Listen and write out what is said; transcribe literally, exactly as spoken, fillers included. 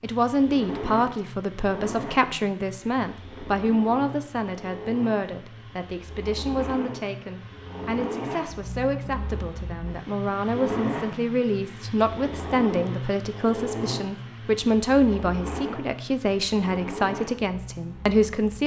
It was indeed partly for the purpose of capturing this man, by whom one of the Senate had been murdered, that the expedition was undertaken, and its success was so acceptable to them that Morano was instantly released, notwithstanding the political suspicion which Montoni by his secret accusation had excited against him, and whose concealment